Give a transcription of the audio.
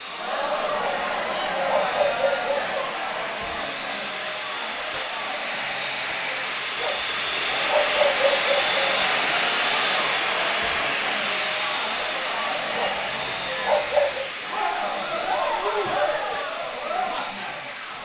(no speech)